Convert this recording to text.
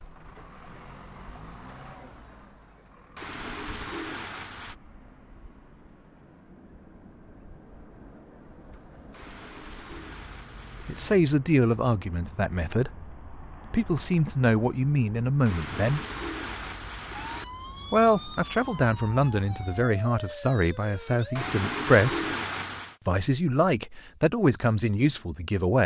It saves a deal of argument, that method. People seem to know what you mean in a moment, Ben. Well, I've travelled down from London into the very heart of Surrey by a South Eastern express. Advice as you like. That always comes in useful to give away.